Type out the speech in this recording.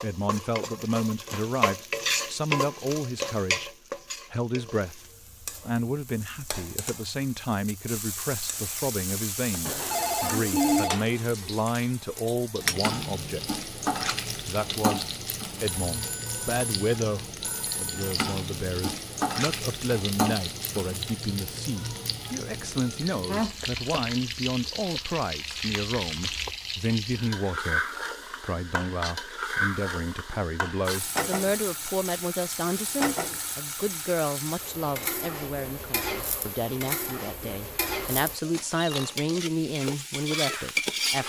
Edmond felt that the moment had arrived, summoned up all his courage, held his breath, and would have been happy if at the same time he could have repressed the throbbing of his veins. Grief had made her blind to all but one object. That was Edmond. "Bad weather," observed one of the bearers. "Not a pleasant night for a dip in the sea." "Your Excellency knows that wine is beyond all price near Rome." "Then give me water," cried Danglars, endeavouring to parry the blow. "The murder of poor Mademoiselle Stangerson? A good girl, much loved everywhere in the country. For Daddy Matthew that day. An absolute silence reigned in the inn when we left it. After